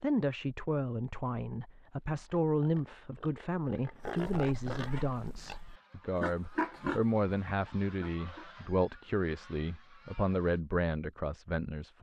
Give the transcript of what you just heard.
Then does she twirl and twine, a pastoral nymph of good family, through the mazes of the dance. Garb, her more than half nudity, dwelt curiously upon the red brand across Ventnor's